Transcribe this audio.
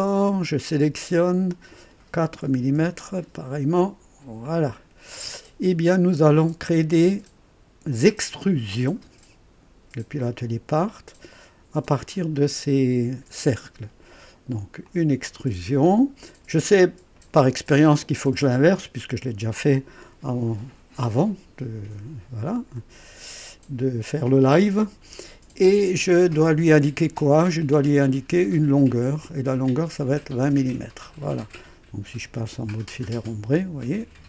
Je sélectionne 4 mm, pareillement, voilà. Eh bien, nous allons créer des extrusions depuis l'atelier Part à partir de ces cercles. Donc, une extrusion. Je sais par expérience qu'il faut que je l'inverse, puisque je l'ai déjà fait avant de faire le live. Et je dois lui indiquer quoi? Je dois lui indiquer une longueur. Et la longueur, ça va être 20 mm. Voilà. Donc si je passe en mode filaire ombré, vous voyez,